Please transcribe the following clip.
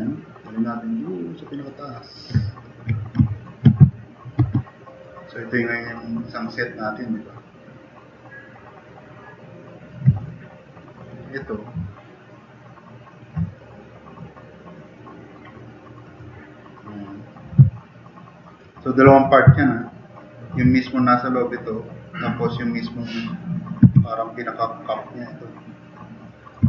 Pagpalin natin doon sa pinakataas. So ito yung isang set natin, di ba? Ito. So dalawang part yan, ha? Yung mismo nasa loob ito, tapos yung mismo parang pinaka-cup niya ito.